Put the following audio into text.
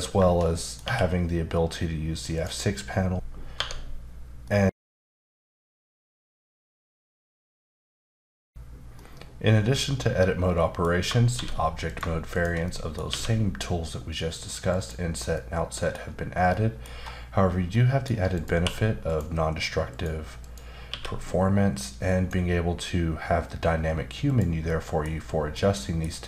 as well as having the ability to use the F6 panel. And in addition to edit mode operations, the object mode variants of those same tools that we just discussed, inset and outset, have been added. However, you do have the added benefit of non-destructive performance and being able to have the dynamic Q menu there for you for adjusting these